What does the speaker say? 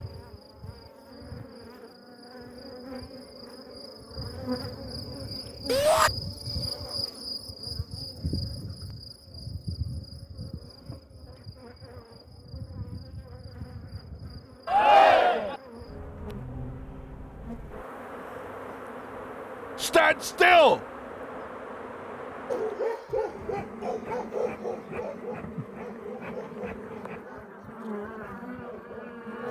Stand still!